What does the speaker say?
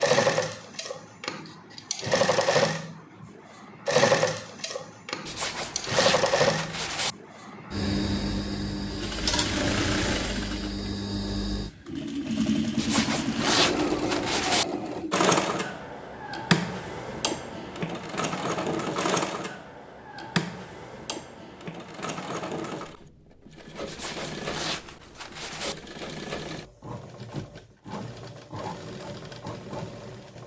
(no speech)